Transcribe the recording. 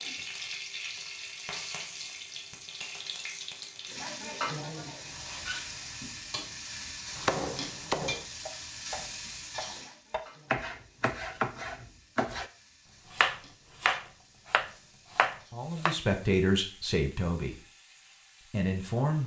All of the spectators save Toby and inform